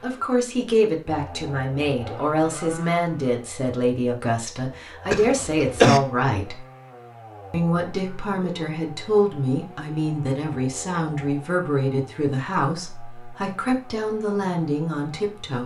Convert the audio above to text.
"Of course he gave it back to my maid, or else his man did," said Lady Augusta. "I dare say it's all right." What Dick Parmiter had told me, I mean that every sound reverberated through the house, I crept down the landing on tiptoe.